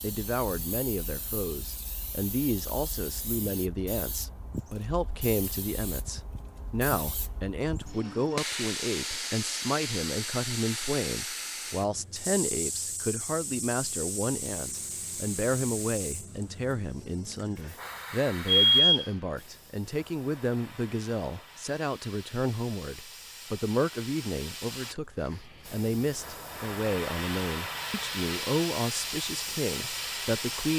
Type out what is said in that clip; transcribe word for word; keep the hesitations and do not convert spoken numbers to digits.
They devoured many of their foes, and these also slew many of the ants. But help came to the emmets. Now, an ant would go up to an ape and smite him and cut him in twain, whilst ten apes could hardly master one ant, and bear him away and tear him in sunder. Then they again embarked, and taking with them the gazelle, set out to return homeward. But the murk of evening overtook them, and they missed their way on the main. Teach me, O auspicious king, that the queen